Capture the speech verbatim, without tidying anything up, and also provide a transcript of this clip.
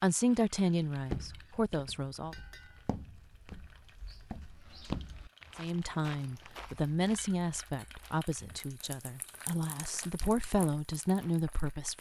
On seeing D'Artagnan rise, Porthos rose all at the same time, with a menacing aspect opposite to each other. Alas, the poor fellow does not know the purpose